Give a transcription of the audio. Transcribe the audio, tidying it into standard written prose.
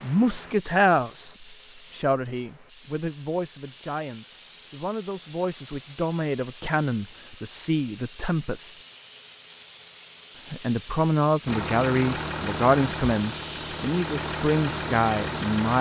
"Musketeers!" shouted he, with the voice of a giant, with one of those voices which dominate over cannon, the sea, the tempest. And the promenades and the galleries and the gardens commenced, beneath a spring sky,